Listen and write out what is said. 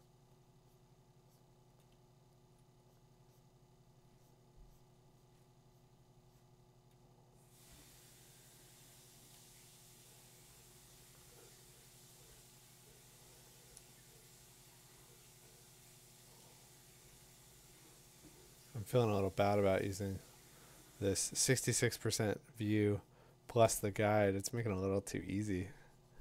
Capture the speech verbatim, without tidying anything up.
I'm feeling a little bad about using this sixty-six percent view plus the guide. It's making it a little too easy.